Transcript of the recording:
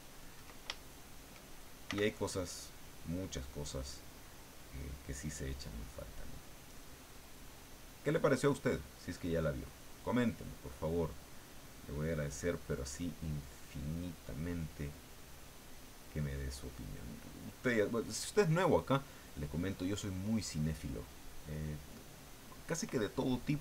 Y hay cosas, muchas cosas, que sí se echan en falta, ¿no? ¿Qué le pareció a usted? Si es que ya la vio. Coméntenme, por favor. Le voy a agradecer, pero así infinitamente, que me dé su opinión. Si usted es nuevo acá, le comento, yo soy muy cinéfilo. Casi que de todo tipo